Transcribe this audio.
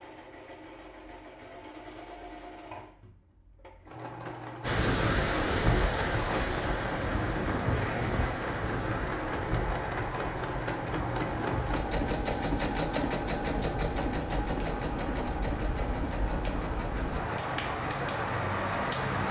(no speech)